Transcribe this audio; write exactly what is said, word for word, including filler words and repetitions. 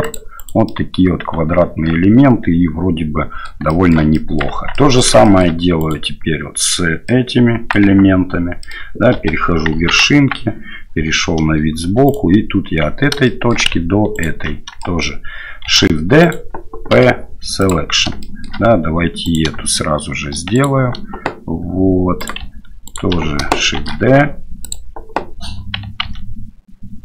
Вот такие вот квадратные элементы, и вроде бы довольно неплохо. То же самое делаю теперь вот с этими элементами. Да, перехожу в вершинки, перешел на вид сбоку, и тут я от этой точки до этой тоже Shift-D, P, Selection. Да, давайте эту сразу же сделаю. Вот, тоже Shift-D.